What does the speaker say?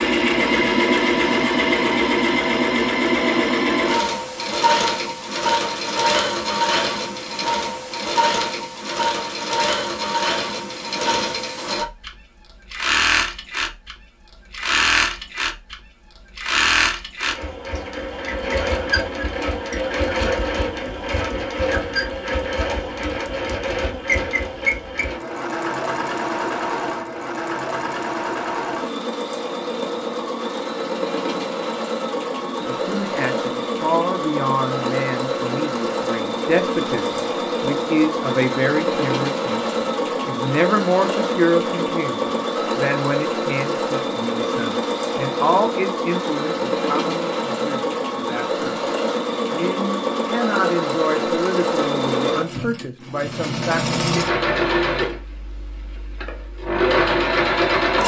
Putin acted far beyond man's immediate range. Despotism, which is of a very humorous nature, is never more secure of continuance than when its hand sits on the sun, and all its influence is commonly exerted for that purpose. Men cannot enjoy political rule unpurchased by some sacrifice.